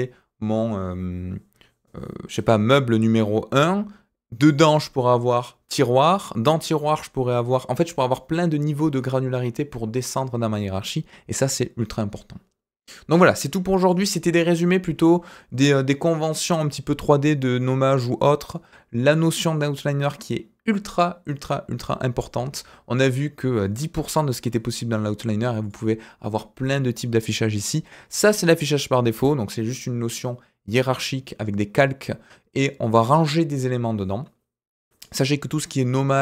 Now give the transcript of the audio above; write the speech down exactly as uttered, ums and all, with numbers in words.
mon, euh, euh, je sais pas, meuble numéro un. Dedans, je pourrais avoir tiroir. Dans tiroir, je pourrais avoir... En fait, je pourrais avoir plein de niveaux de granularité pour descendre dans ma hiérarchie. Et ça, c'est ultra important. Donc voilà, c'est tout pour aujourd'hui. C'était des résumés plutôt, des, euh, des conventions un petit peu trois D de nommage ou autre. La notion d'outliner qui est ultra, ultra, ultra importante. On a vu que dix pour cent de ce qui était possible dans l'outliner, et vous pouvez avoir plein de types d'affichage ici. Ça, c'est l'affichage par défaut. Donc c'est juste une notion hiérarchique avec des calques et on va ranger des éléments dedans. Sachez que tout ce qui est nommage,